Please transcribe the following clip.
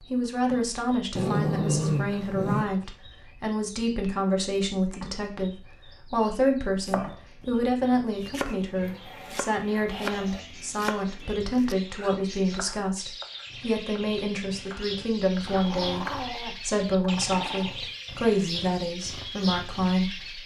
He was rather astonished to find that Mrs. Vrain had arrived, and was deep in conversation with the detective, while a third person, who had evidently accompanied her, sat near at hand, silent but attentive to what was being discussed. Yet they may interest the Three Kingdoms one day, said Berwin softly. Crazy, that is, remarked Klein.